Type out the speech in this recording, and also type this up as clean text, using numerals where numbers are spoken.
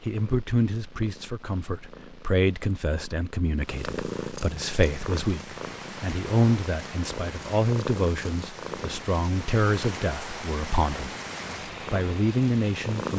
He importuned his priests for comfort, prayed, confessed, and communicated, but his faith was weak, and he owned that, in spite of all his devotions, the strong terrors of death were upon him. By relieving the nation from